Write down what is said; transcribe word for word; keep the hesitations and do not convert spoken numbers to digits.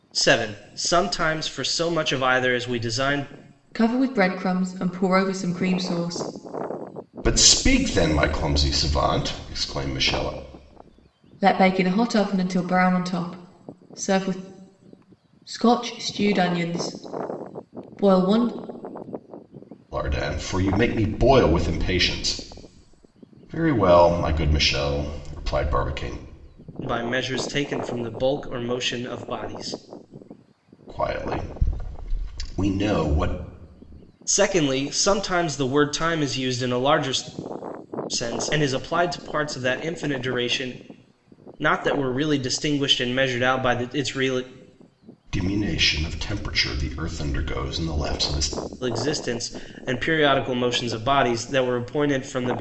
seven. Sometimes, for so much of either as we design, cover with breadcrumbs and pour over some cream sauce. But speak then, my clumsy savant, exclaimed Michella. Let bake in a hot oven until brown on top. Serve with Scotch stewed onions. Boil one... Lardin, for you make me boil with impatience. Very well, my good Michel, replied Barbicane. By measures taken from the bulk or motion of bodies. Quietly. We know what... Secondly, sometimes the word time is used in a larger sense and is applied to parts of that infinite duration, not that were really distinguished and measured out by the, its real diminution of temperature the Earth undergoes in the lapse of its existence, and periodical motions of bodies that were appointed from the